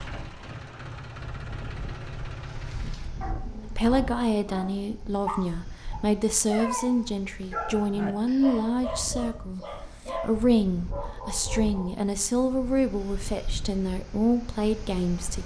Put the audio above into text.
Pelagaya Danilovna made the serfs and gentry join in one large circle. A ring, a string, and a silver ruble were fetched, and they all played games together.